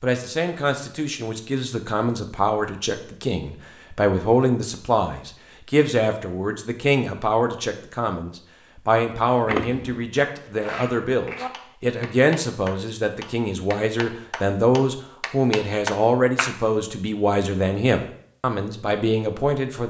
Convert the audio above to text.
But as the same Constitution which gives the Commons a power to check the king by withholding the supplies, gives afterwards the king a power to check the Commons by empowering him to reject their other bills, it again supposes that the king is wiser than those whom it has already supposed to be wiser than him. Commons, by being appointed for